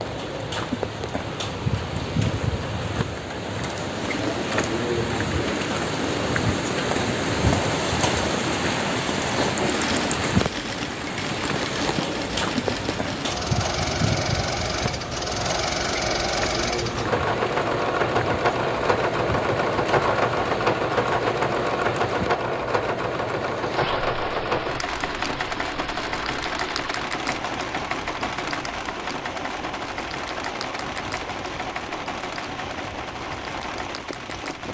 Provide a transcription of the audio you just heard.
(no speech)